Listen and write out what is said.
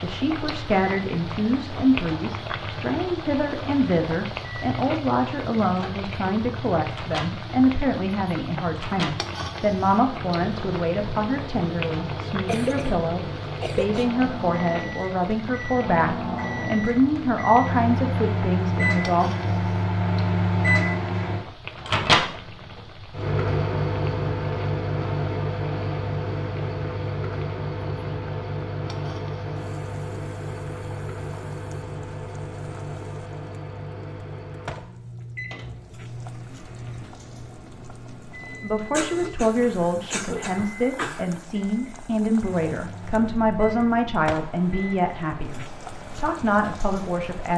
The sheep were scattered in 2s and 3s, straying hither and thither, and old Roger alone was trying to collect them, and apparently having a hard time of it. Then Mamma Florence would wait upon her tenderly, smoothing her pillow, bathing her forehead, or rubbing her poor back, and bringing her all kinds of good things in her doll. Before she was 12 years old, she could hemstitch and seam and embroider. Come to my bosom, my child, and be yet happier. Talk not of public worship as